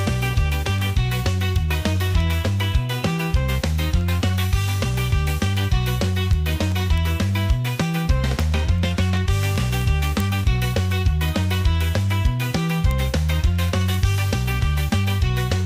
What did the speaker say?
(no speech)